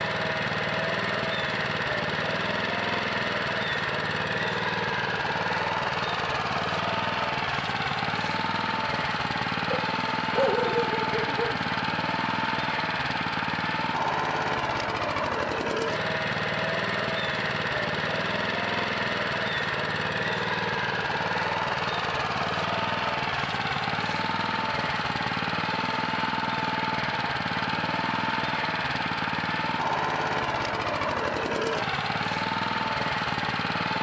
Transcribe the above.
(no speech)